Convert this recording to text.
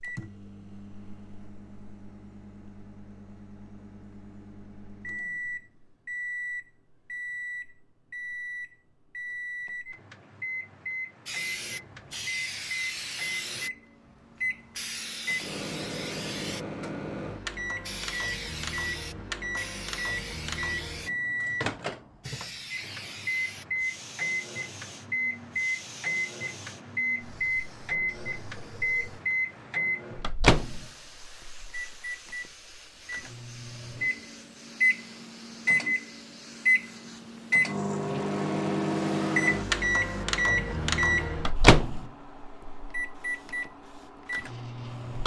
(no speech)